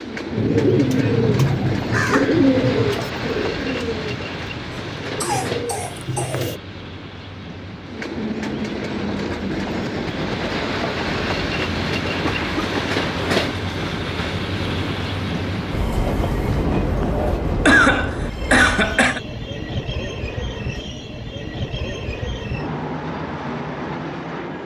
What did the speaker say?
(no speech)